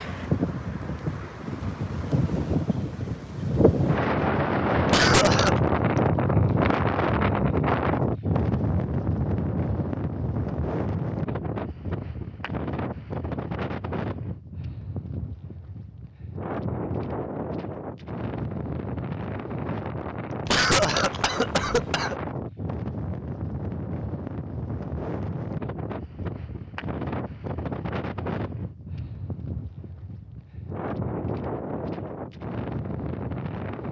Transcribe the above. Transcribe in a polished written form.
(no speech)